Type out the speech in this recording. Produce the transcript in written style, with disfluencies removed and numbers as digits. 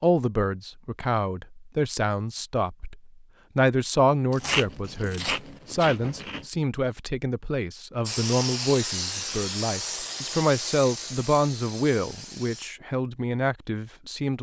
All the birds were cowed. Their sounds stopped. Neither song nor chirp was heard. Silence seemed to have taken the place of the normal voices of bird life. As for myself, the bonds of will which held me inactive seemed